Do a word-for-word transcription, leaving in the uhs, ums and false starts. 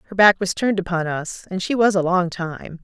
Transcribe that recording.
Her back was turned upon us, and she was a long time.